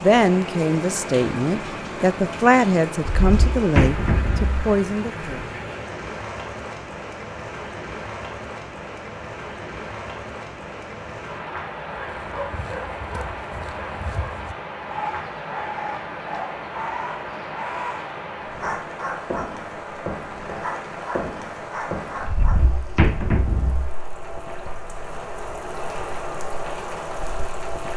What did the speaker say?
Then came the statement that the Flatheads had come to the lake to poison the fish.